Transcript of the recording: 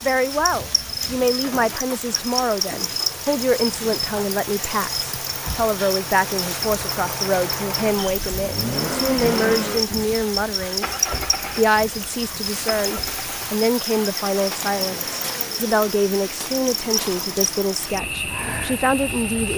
Very well. You may leave my premises tomorrow, then. Hold your insolent tongue and let me pass. Tulliver was backing his horse across the road to him wake him in. Soon they merged into mere mutterings. The eyes had ceased to discern, and then came the final silence. Isabel gave an extreme attention to this little sketch. She found it indeed